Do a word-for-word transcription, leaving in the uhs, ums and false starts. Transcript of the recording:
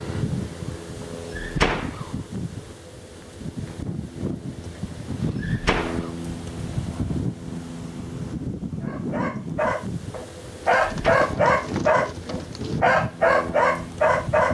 (no speech)